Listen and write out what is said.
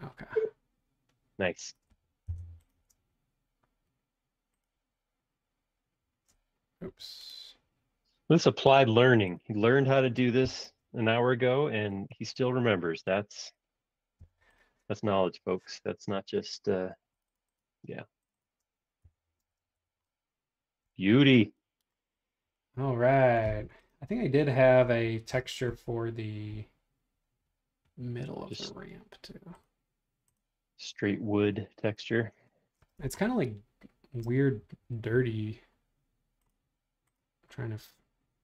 Okay. Nice. Oops. This applied learning. He learned how to do this an hour ago, and he still remembers. That's knowledge, folks. That's not just yeah. Beauty. All right. I think I did have a texture for the middle of the ramp too. Straight wood texture. It's kind of like weird, dirty. I'm trying to